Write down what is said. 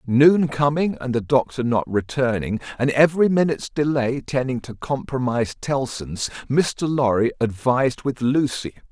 Noon coming and the doctor not returning, and every minute's delay tending to compromise Tellson's, Mr. Lorry advised with Lucy.